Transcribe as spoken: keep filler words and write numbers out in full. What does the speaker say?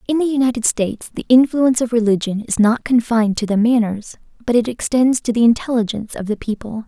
In the United States, the influence of religion is not confined to the manners, but it extends to the intelligence of the people.